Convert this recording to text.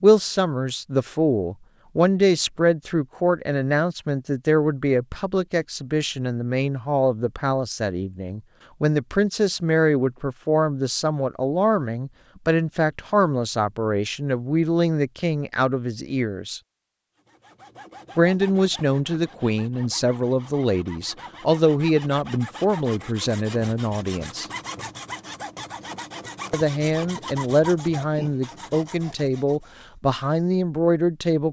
Will Summers, the fool, one day spread through court an announcement that there would be a public exhibition in the main hall of the palace that evening, when the Princess Mary would perform the somewhat alarming, but in fact harmless operation of wheedling the king out of his ears. Brandon was known to the Queen and several of the ladies, although he had not been formally presented at an audience. The hand and letter behind the oaken table, behind the embroidered table